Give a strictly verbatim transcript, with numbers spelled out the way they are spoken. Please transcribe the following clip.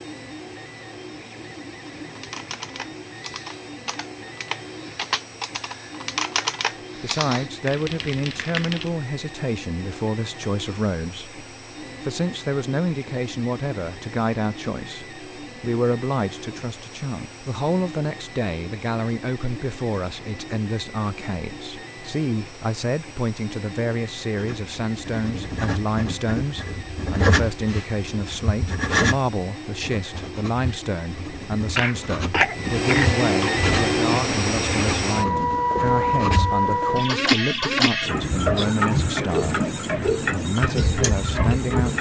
Besides, there would have been interminable hesitation before this choice of roads, for since there was no indication whatever to guide our choice, we were obliged to trust to chance. The whole of the next day the gallery opened before us its endless arcades. "See," I said, pointing to the various series of sandstones and limestones, and the first indication of slate. The marble, the schist, the limestone, and the sandstone were giving way to a dark and lustreless lining, our heads under corniced elliptic arches of the Romanesque style, a massive pillar standing out